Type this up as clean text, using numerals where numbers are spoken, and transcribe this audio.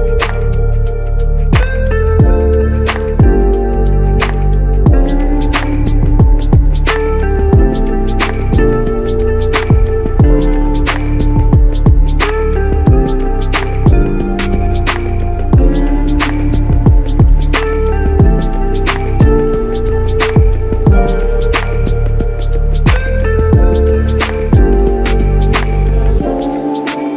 (no speech)